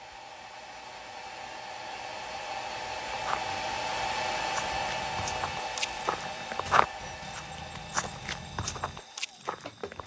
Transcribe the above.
(no speech)